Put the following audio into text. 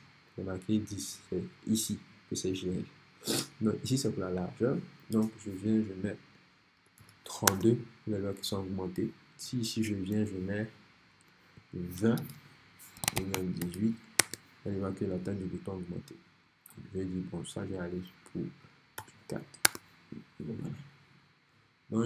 On a marqué 10, c'est ici que c'est générique. Donc ici c'est pour la largeur, donc je vais mettre 32, les valeurs qui sont augmentées. Ici je mets 20, et même 18, elle va que la taille du bouton augmentée. Je vais dire bon, ça je vais aller pour 4. Voilà.